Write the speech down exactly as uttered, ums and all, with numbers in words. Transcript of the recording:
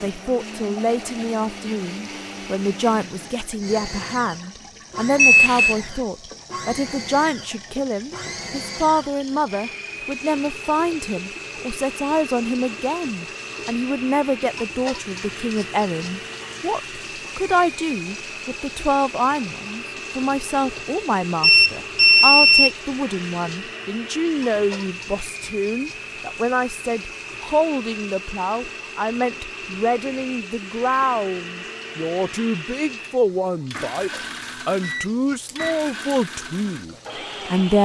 They fought till late in the afternoon, when the giant was getting the upper hand, and then the cowboy thought that if the giant should kill him, his father and mother would never find him or set eyes on him again, and he would never get the daughter of the king of Erin. What could I do with the twelve iron ones for myself or my master? I'll take the wooden one. Didn't you know, you bosthoon, that when I said holding the plough, I meant reddening the ground? You're too big for one bite, and too small for two. And there